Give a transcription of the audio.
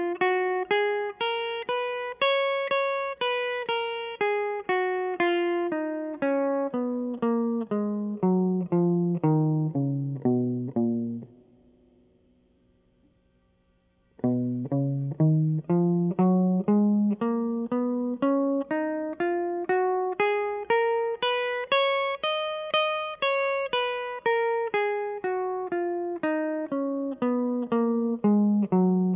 (no speech)